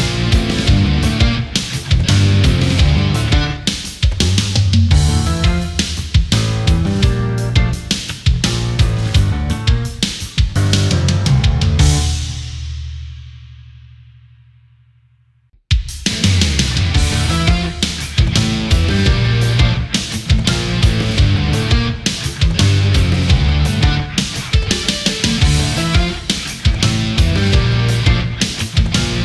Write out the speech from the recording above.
(no speech)